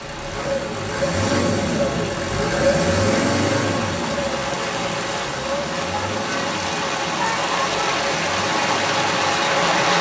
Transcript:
(no speech)